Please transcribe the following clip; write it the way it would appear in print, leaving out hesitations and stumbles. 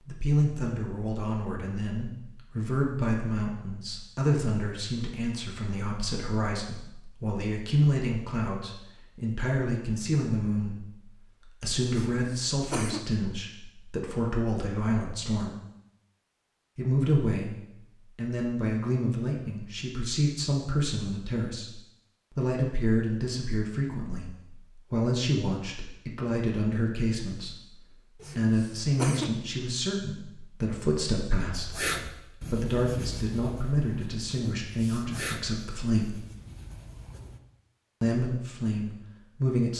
The pealing thunder rolled onward, and then, reverbed by the mountains, other thunder seemed to answer from the opposite horizon, while the accumulating clouds, entirely concealing the moon, assumed a red, sulphurous tinge that foretold a violent storm. It moved away, and then, by a gleam of lightning, she perceived some person on the terrace. The light appeared and disappeared frequently, while as she watched, it glided under her casements, and at the same instant she was certain that a footstep passed, but the darkness did not permit her to distinguish any object except the flame. Lambent flame, moving its